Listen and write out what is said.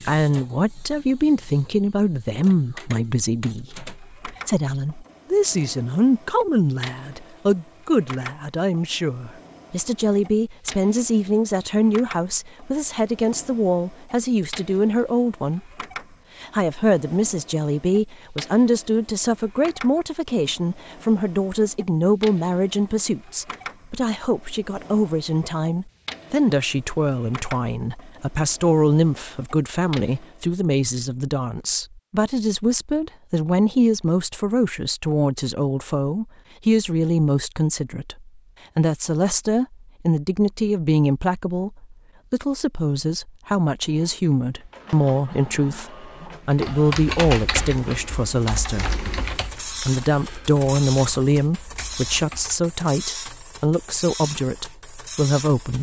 "And what have you been thinking about them, my busy bee?" said Allen. "This is an uncommon lad, a good lad, I'm sure." "Mr. Jellyby spends his evenings at her new house with his head against the wall, as he used to do in her old one. I have heard that Mrs. Jellyby was understood to suffer great mortification from her daughter's ignoble marriage and pursuits, but I hope she got over it in time." "Then does she twirl and twine, a pastoral nymph of good family, through the mazes of the dance. But it is whispered that when he is most ferocious towards his old foe, he is really most considerate, and that Sir Leicester, in the dignity of being implacable, little supposes how much he is humoured. More, in truth, and it will be all extinguished for Sir Leicester, and the damp door in the mausoleum, which shuts so tight and looks so obdurate, will have opened